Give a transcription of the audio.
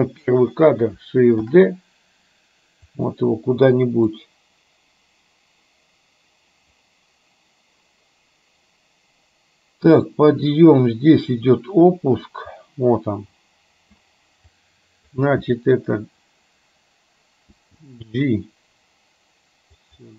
Первый кадр Shift-D. Вот его куда-нибудь. Так, подъем. Здесь идет опуск. Вот он. Значит, это G.